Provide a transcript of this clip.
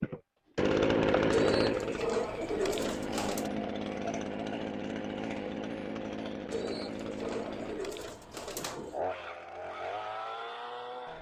(no speech)